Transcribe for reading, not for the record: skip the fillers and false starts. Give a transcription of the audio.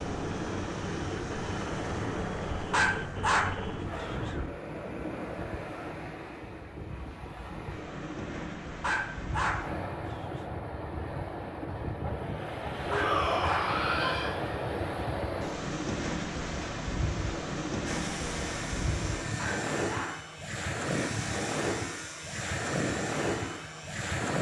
(no speech)